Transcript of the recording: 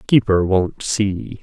Keeper won't see.